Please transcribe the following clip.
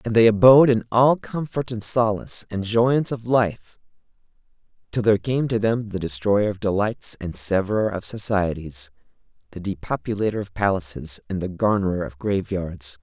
and they abode in all comfort and solace and joyance of life, till there came to them the destroyer of delights and severer of societies, the depopulator of palaces and the garnerer of graveyards,